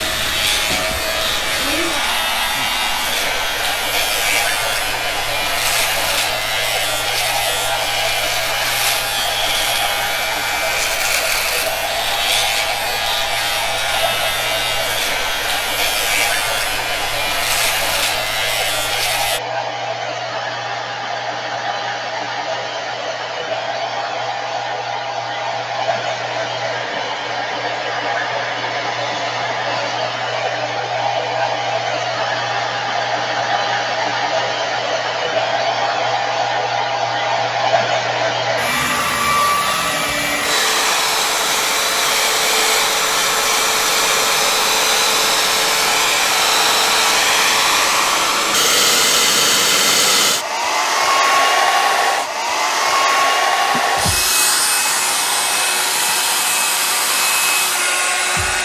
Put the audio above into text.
(no speech)